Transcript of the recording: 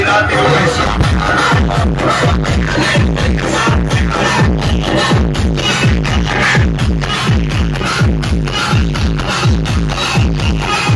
(no speech)